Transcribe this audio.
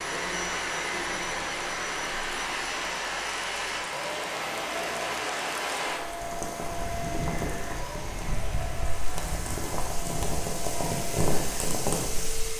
(no speech)